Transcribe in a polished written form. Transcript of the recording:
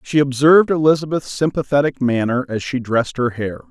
She observed Elizabeth's sympathetic manner as she dressed her hair.